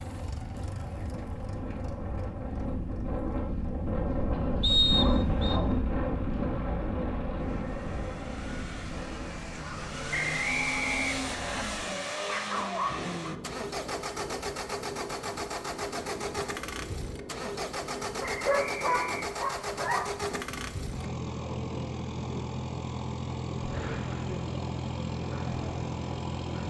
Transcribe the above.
(no speech)